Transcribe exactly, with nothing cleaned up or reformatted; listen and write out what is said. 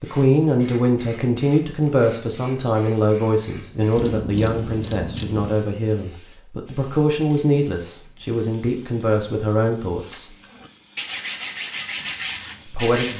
The Queen and De Winter continued to converse for some time in low voices, in order that the young Princess should not overhear them, but the precaution was needless. She was in deep converse with her own thoughts. Poetic